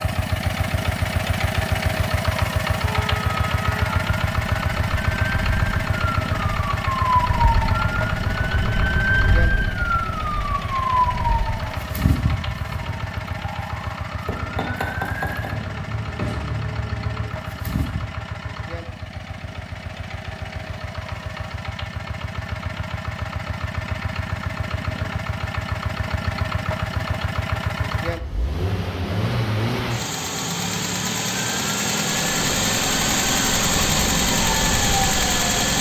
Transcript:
(no speech)